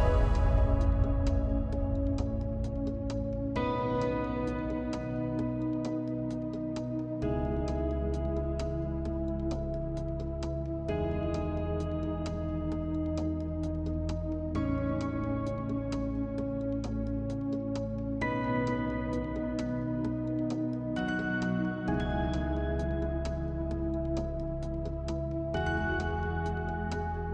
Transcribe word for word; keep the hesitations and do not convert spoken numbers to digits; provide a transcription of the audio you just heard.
(no speech)